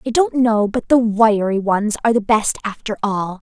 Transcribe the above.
I don't know, but the wiry ones are the best after all.